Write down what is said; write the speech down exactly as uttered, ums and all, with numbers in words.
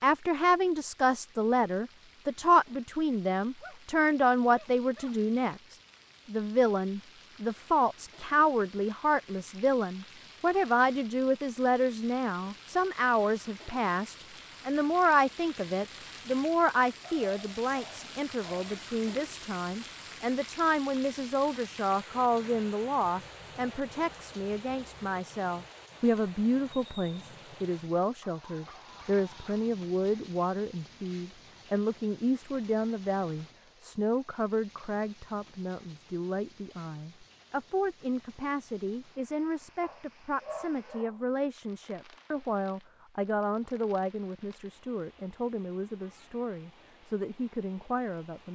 After having discussed the letter, the talk between them turned on what they were to do next. The villain, the false, cowardly, heartless villain! What have I to do with his letters now? Some hours have passed, and the more I think of it, the more I fear the blanks interval between this time and the time when Missus Oldershaw calls in the law and protects me against myself. We have a beautiful place. It is well sheltered. There is plenty of wood, water, and feed, and looking eastward down the valley, snow-covered, crag-topped mountains delight the eye. A fourth incapacity is in respect of proximity of relationship. For a while, I got on to the wagon with Mister Stewart and told him Elizabeth's story, so that he could inquire about the